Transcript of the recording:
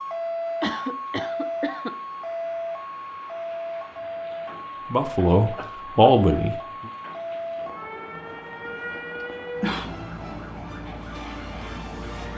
Buffalo, Albany.